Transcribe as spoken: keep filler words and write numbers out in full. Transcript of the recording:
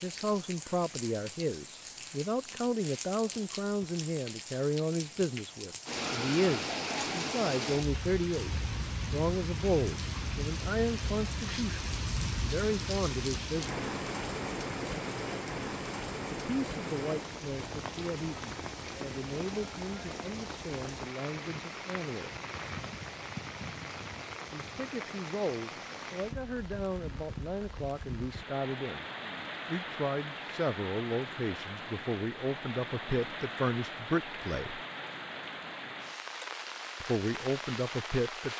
This house and property are his, without counting a thousand crowns in hand to carry on his business with. And he is, besides, only thirty-eight, strong as a bull, with an iron constitution, and very fond of his business. The piece of the white smoke which he had eaten had enabled him to understand the language of animals. His Peggotty rose, so I got her down about nine o'clock and we started in. We tried several locations before we opened up a pit that furnished brick clay. Before we opened up a pit that